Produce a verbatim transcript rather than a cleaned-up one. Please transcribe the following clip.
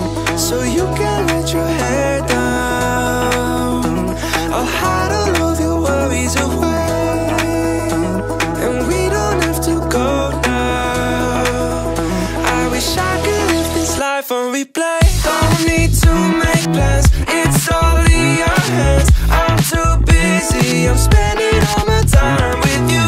so you can let your hair down. I'll hide all of your worries away, and we don't have to go now. I wish I could live this life on replay. Don't need to make plans, it's all in your hands. I'm too busy, I'm spending all my time with you.